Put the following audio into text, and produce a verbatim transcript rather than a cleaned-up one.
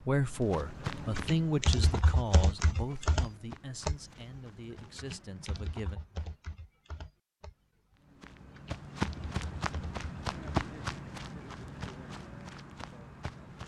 Wherefore, a thing which is the cause both of the essence and of the existence of a given